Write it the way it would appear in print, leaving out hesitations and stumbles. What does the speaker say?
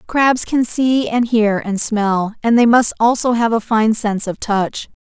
Crabs can see and hear and smell, and they must also have a fine sense of touch.